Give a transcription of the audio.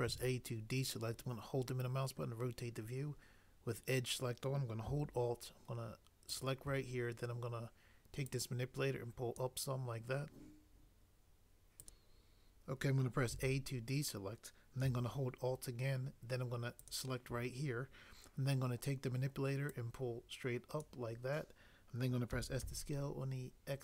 Press A to deselect. I'm going to hold the middle mouse button to rotate the view. With edge select on, I'm going to hold Alt. I'm going to select right here. Then I'm going to take this manipulator and pull up some like that. Okay, I'm going to press A to deselect. And then going to hold Alt again. Then I'm going to select right here. And then going to take the manipulator and pull straight up like that. I'm then going to press S to scale on the X